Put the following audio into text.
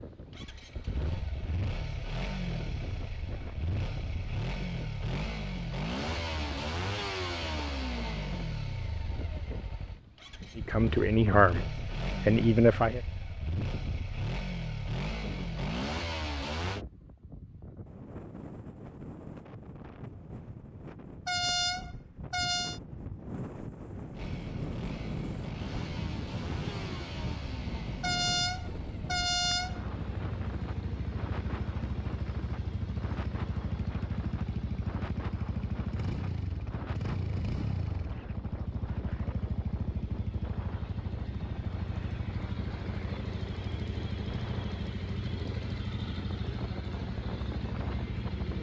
Come to any harm, and even if I